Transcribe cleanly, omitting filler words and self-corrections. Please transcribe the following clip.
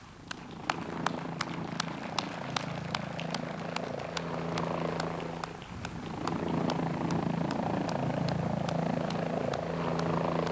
(no speech)